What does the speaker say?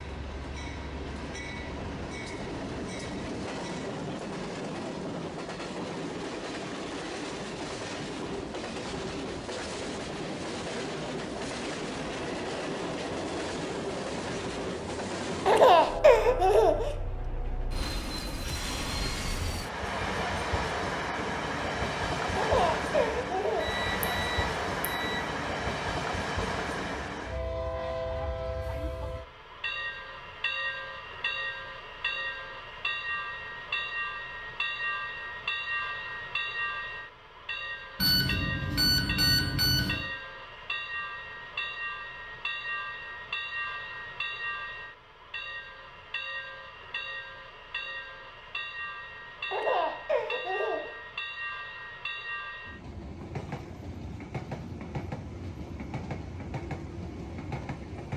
(no speech)